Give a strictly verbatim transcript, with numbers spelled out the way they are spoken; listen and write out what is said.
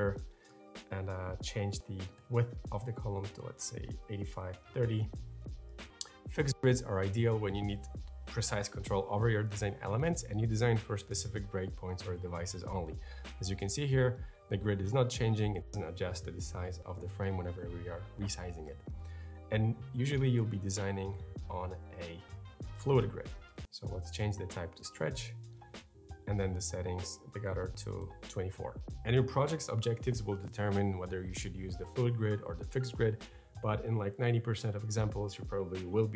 and uh, change the width of the column to, let's say, eighty-five thirty. Fixed grids are ideal when you need precise control over your design elements and you design for specific breakpoints or devices only. As you can see here, the grid is not changing. It doesn't adjust to the size of the frame whenever we are resizing it. And usually you'll be designing on a fluid grid. So let's change the type to stretch, and then the settings together to twenty-four. And your project's objectives will determine whether you should use the fluid grid or the fixed grid, but in like ninety percent of examples, you probably will be